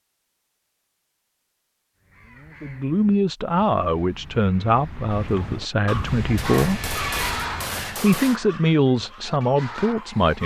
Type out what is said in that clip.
The gloomiest hour which turns up out of the sad 24. Methinks at meals some odd thoughts might